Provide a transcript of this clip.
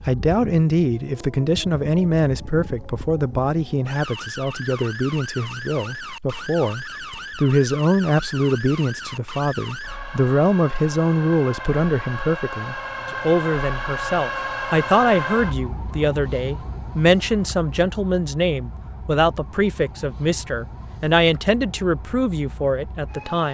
I doubt indeed, if the condition of any man is perfect before the body he inhabits is altogether obedient to his will, before, through his own absolute obedience to the Father, the realm of his own rule is put under him perfectly. Older than herself. I thought I heard you, the other day, mention some gentleman's name without the prefix of Mr., and I intended to reprove you for it at the time.